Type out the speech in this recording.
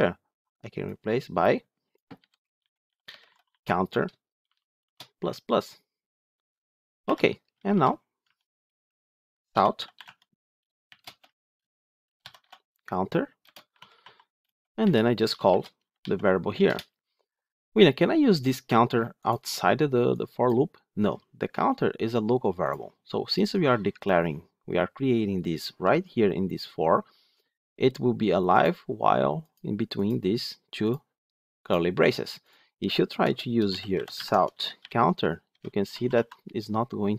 I can replace by counter plus plus. Okay, and now out counter, and then I just call the variable here. William, can I use this counter outside of the for loop? No, the counter is a local variable. So since we are creating this right here in this for, it will be alive while in between these two curly braces. If you try to use here south counter, you can see that it's not going